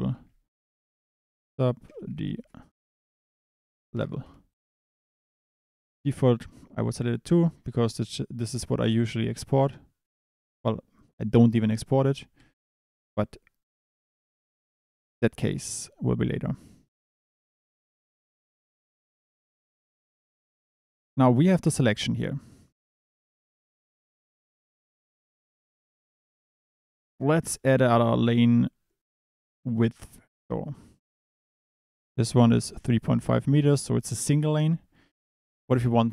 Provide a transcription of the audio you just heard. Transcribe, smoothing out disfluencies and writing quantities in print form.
sub the level. Default, I would set it to, because this is what I usually export. Well, I don't even export it, but that case will be later. Now we have the selection here. Let's add our lane width. So this one is 3.5 meters, so it's a single lane. What if you want